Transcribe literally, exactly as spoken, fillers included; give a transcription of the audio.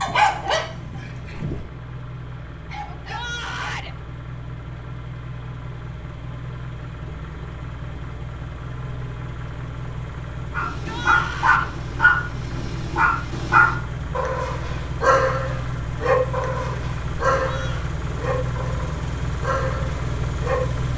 God!